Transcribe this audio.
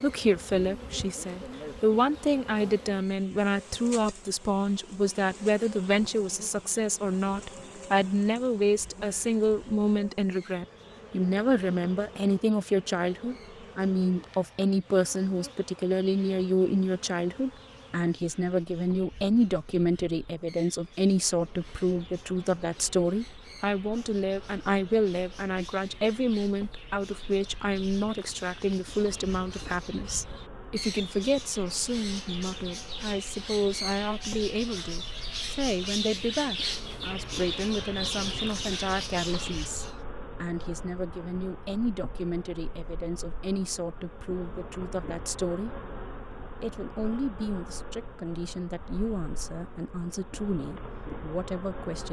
"Look here, Philip," she said. "The one thing I determined when I threw up the sponge was that whether the venture was a success or not, I'd never waste a single moment in regret." "You never remember anything of your childhood? I mean, of any person who was particularly near you in your childhood? And he's never given you any documentary evidence of any sort to prove the truth of that story?" "I want to live, and I will live, and I grudge every moment out of which I am not extracting the fullest amount of happiness." "If you can forget so soon," he muttered, "I suppose I ought to be able to." "Say, when they'd be back?" asked Brayton with an assumption of entire carelessness. "And he's never given you any documentary evidence of any sort to prove the truth of that story?" "It will only be on the strict condition that you answer, and answer truly, whatever question